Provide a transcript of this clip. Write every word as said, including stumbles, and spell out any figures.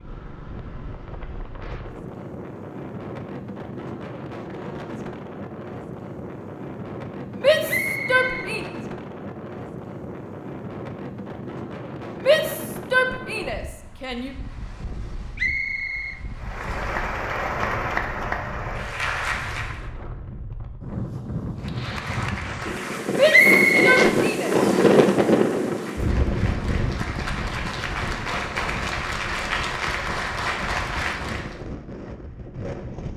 Mister Penis! Mister Penis, can you...